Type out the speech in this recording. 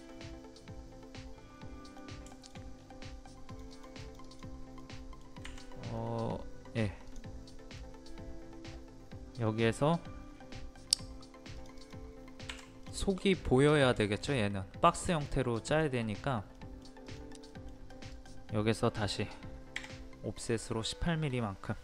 예. 여기에서 속이 보여야 되겠죠. 얘는 박스 형태로 짜야 되니까 여기서 다시 옵셋으로 18mm만큼